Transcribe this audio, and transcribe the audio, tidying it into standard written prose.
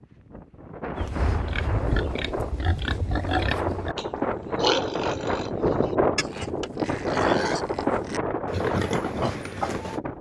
(no speech)